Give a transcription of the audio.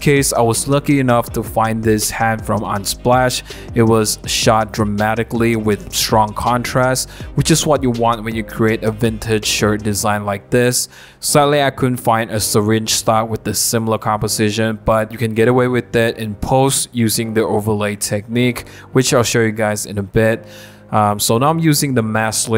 case, I was lucky enough to find this hand from Unsplash. It was shot dramatically with strong contrast, which is what you want when you create a vintage shirt design like this. Sadly, I couldn't find a syringe stock with a similar composition, but you can get away with it in post using the overlay technique, which I'll show you guys in a bit. So now I'm using the mask layer